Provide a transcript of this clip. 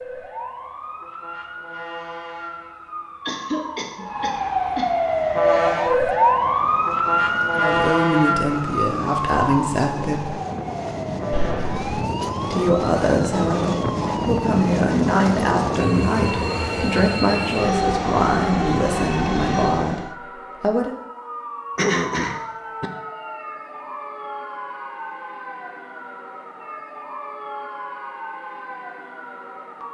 After having sacked it, to you others, however, who come here night after night to drink my choicest wine and listen to my bard, I would